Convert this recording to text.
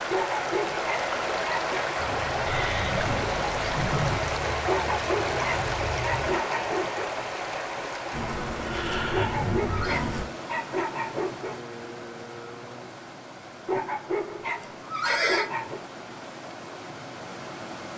(no speech)